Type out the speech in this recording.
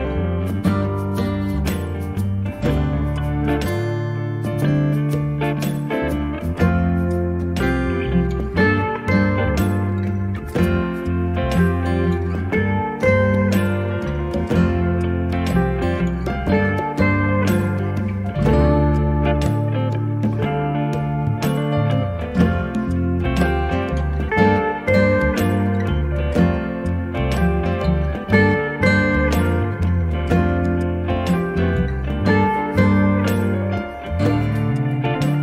(no speech)